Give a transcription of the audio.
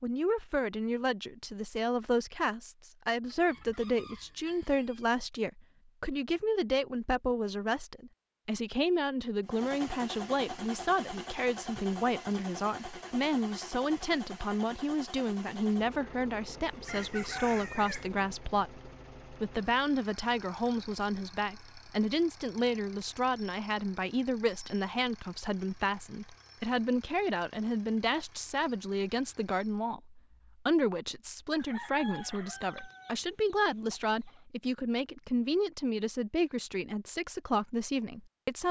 When you referred in your ledger to the sale of those casts, I observed that the date was June 3rd of last year. Could you give me the date when Beppo was arrested?" As he came out into the glimmering patch of light, we saw that he carried something white under his arm. The man was so intent upon what he was doing that he never heard our steps as we stole across the grass plot. With the bound of a tiger, Holmes was on his back, and an instant later Lestrade and I had him by either wrist and the handcuffs had been fastened. It had been carried out and had been dashed savagely against the garden wall, under which its splintered fragments were discovered. "I should be glad, Lestrade, if you could make it convenient to meet us at Baker Street at 6 o'clock this evening. It sounds